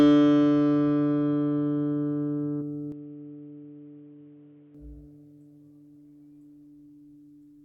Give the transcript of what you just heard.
(no speech)